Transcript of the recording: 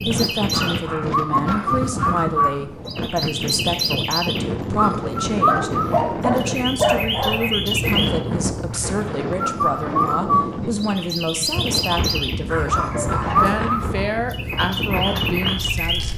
His affection for the little man increased mightily, but his respectful attitude promptly changed, and a chance to reprove or discomfit his absurdly rich brother-in-law was one of his most satisfactory diversions. Vanity Fair, after all, being satisfactory.